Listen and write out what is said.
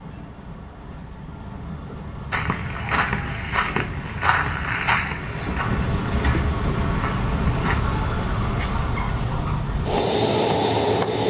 (no speech)